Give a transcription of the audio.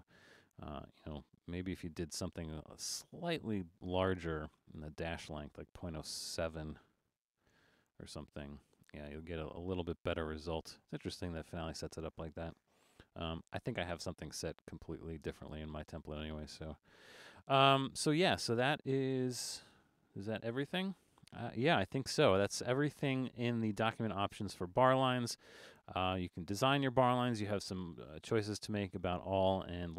Maybe if you did something slightly larger in the dash length, like 0.07 or something, yeah, you'll get a little bit better result. It's interesting that Finale sets it up like that. I think I have something set completely differently in my template anyway. So that is that everything? Yeah, I think so. That's everything in the document options for bar lines. You can design your bar lines. You have some choices to make about all and